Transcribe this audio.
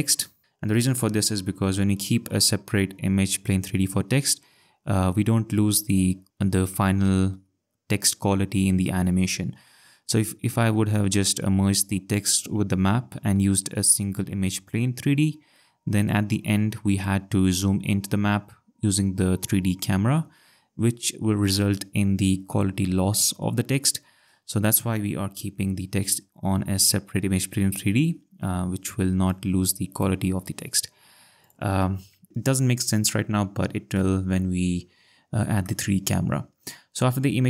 text. And the reason for this is because when you keep a separate image plain 3D for text, we don't lose the final text quality in the animation. So if I would have just merged the text with the map and used a single image plain 3D, then at the end we had to zoom into the map using the 3D camera, which will result in the quality loss of the text. So that's why we are keeping the text on a separate image plain 3D, which will not lose the quality of the text. It doesn't make sense right now, but it will when we add the 3D camera. So after the image